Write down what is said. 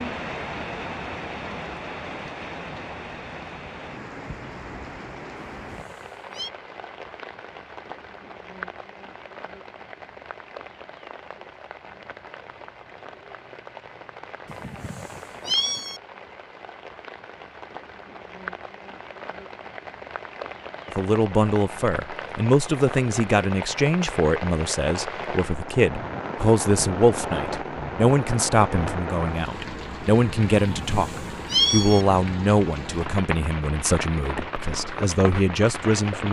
A little bundle of fur, and most of the things he got in exchange for it, Mother says, were for the kid. Calls this a wolf night. No one can stop him from going out. No one can get him to talk. He will allow no one to accompany him when in such a mood, just as though he had just risen from